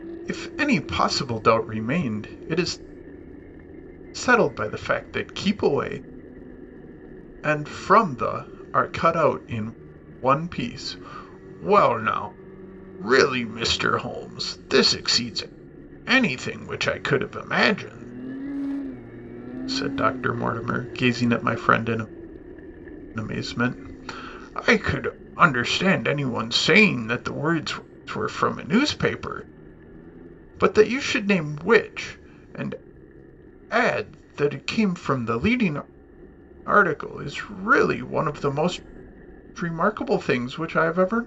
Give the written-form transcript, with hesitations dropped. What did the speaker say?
If any possible doubt remained, it is settled by the fact that "keep away" and "from the" are cut out in one piece. Well now, really, Mr. Holmes, this exceeds anything which I could have imagined, said Dr. Mortimer, gazing at my friend in amazement. I could understand anyone saying that the words were from a newspaper, but that you should name which, and add that it came from the leading article, is really one of the most remarkable things which I have ever